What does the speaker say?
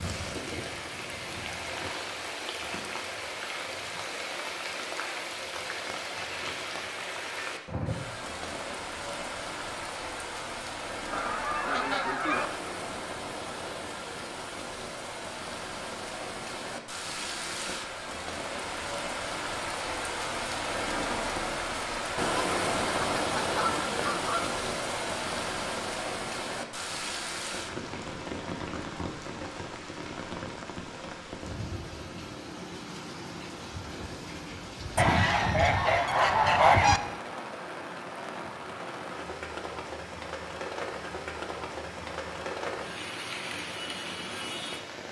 (no speech)